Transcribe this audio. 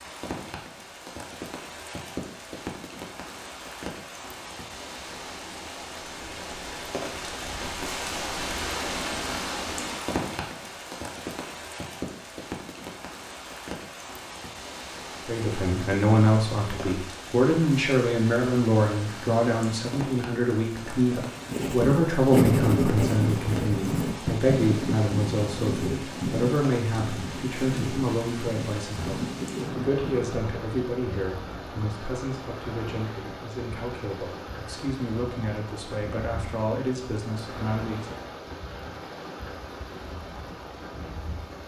And no one else ought to be. Gordon and Shirley and Marilyn Loring draw down $1,700 a week to me. Whatever trouble may come, Prince Andrew continued, I beg you, Mademoiselle Sophie, whatever may happen, you turn to him alone for advice and help. The good he has done to everybody here, from his peasants up to the gentry, is incalculable. Excuse me looking at it this way, but after all, it is business, and I'm easy.